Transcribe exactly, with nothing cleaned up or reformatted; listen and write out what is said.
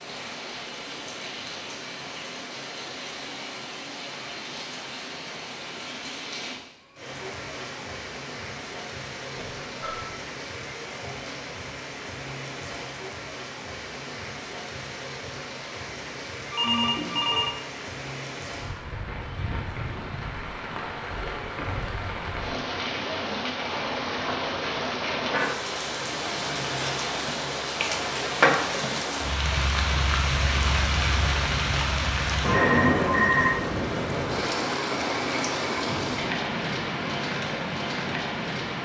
(no speech)